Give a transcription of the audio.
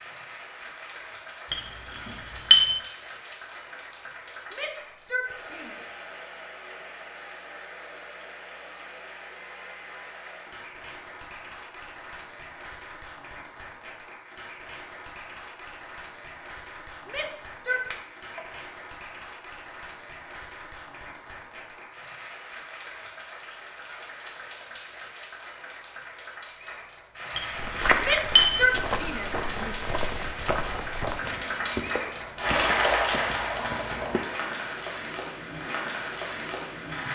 Mr. Peanut. Mr. Penis Music.